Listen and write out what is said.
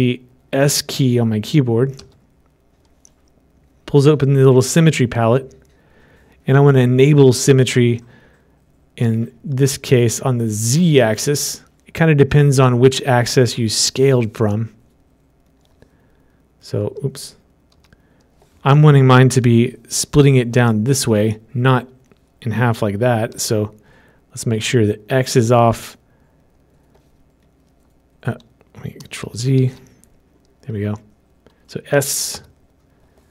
the S key on my keyboard, pulls open the little symmetry palette, and I want to enable symmetry in this case on the Z axis. It kind of depends on which axis you scaled from. So, oops. I'm wanting mine to be splitting it down this way, not in half like that. So let's make sure that X is off. Let me Control Z. There we go. So S